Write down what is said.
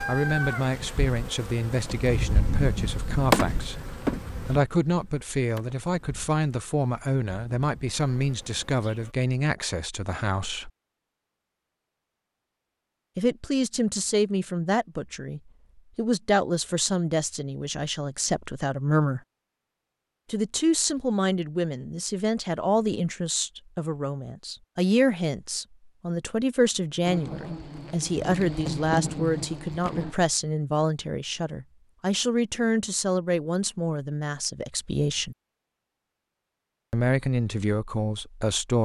I remembered my experience of the investigation and purchase of Carfax, and I could not but feel that if I could find the former owner, there might be some means discovered of gaining access to the house. If it pleased him to save me from that butchery, it was doubtless for some destiny which I shall accept without a murmur. To the two simple-minded women, this event had all the interest of a romance. A year hence, on the 21st of January, as he uttered these last words, he could not repress an involuntary shudder. I shall return to celebrate once more the Mass of Expiation. American interviewer calls a story